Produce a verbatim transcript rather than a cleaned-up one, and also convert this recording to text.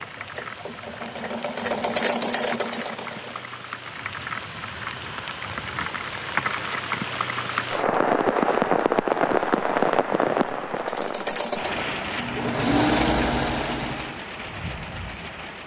(no speech)